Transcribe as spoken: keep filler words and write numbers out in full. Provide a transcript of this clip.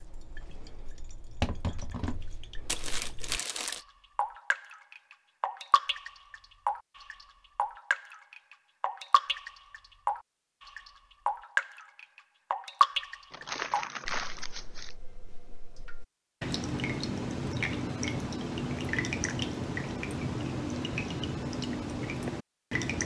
(no speech)